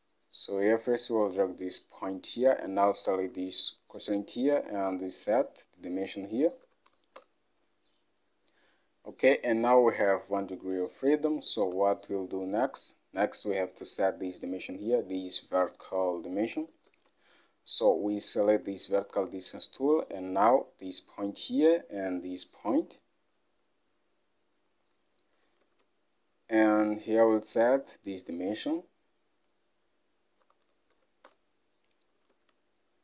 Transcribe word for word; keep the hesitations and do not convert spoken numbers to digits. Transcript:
So here first we'll drag this point here and now select this quotient here and this set the dimension here. Okay, and now we have one degree of freedom. So what we'll do next? Next we have to set this dimension here, this vertical dimension. So we select this vertical distance tool and now this point here and this point. And here we'll set this dimension.